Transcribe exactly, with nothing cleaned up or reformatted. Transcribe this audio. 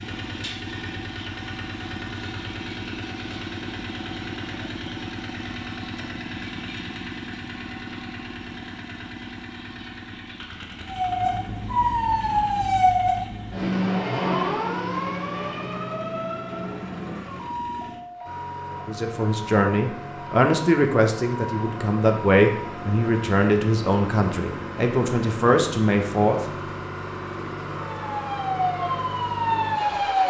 Was it for his journey, earnestly requesting that he would come that way when he returned into his own country, April twenty-first to May fourth.